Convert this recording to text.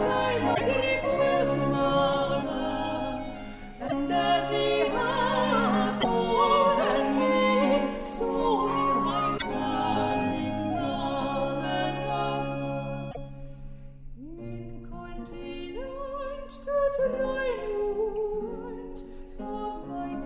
(no speech)